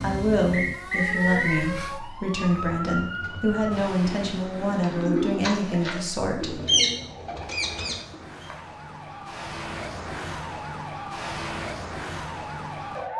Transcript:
I will, if you let me, returned Brandon, who had no intention whatever of doing anything of the sort.